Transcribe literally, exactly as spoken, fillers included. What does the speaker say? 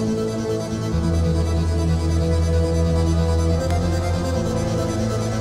(no speech)